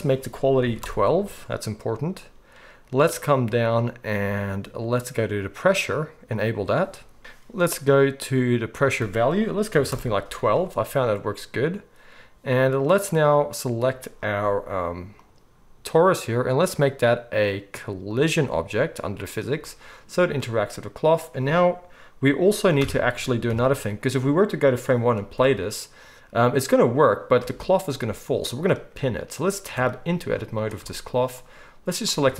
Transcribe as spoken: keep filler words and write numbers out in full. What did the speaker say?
make the quality twelve, that's important. Let's come down and let's go to the pressure, enable that. Let's go to the pressure value. Let's go with something like twelve. I found that works good. And let's now select our um, torus here, and let's make that a collision object under the physics, so it interacts with the cloth. And now we also need to actually do another thing, because if we were to go to frame one and play this, um, it's going to work, but the cloth is going to fall, so we're going to pin it. So let's tab into edit mode with this cloth. Let's just select